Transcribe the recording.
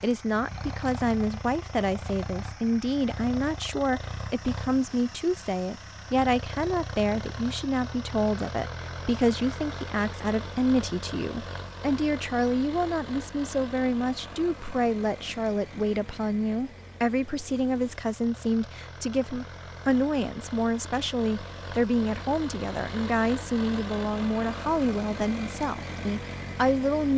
It is not because I'm his wife that I say this. Indeed, I am not sure it becomes me to say it. Yet I cannot bear that you should not be told of it, because you think he acts out of enmity to you. And dear Charlie, you will not miss me so very much. Do pray let Charlotte wait upon you." Every proceeding of his cousin seemed to give him annoyance, more especially their being at home together, and Guy seeming to belong more to Holywell than himself. I little knew